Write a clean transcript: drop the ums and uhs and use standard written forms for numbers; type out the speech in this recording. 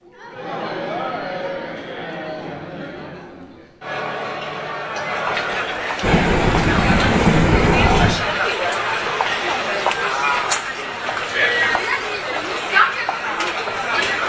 (no speech)